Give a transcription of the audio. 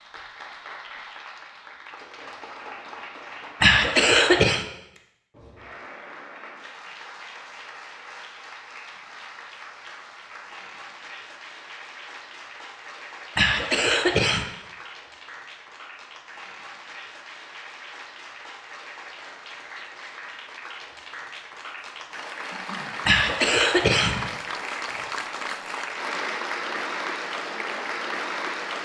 (no speech)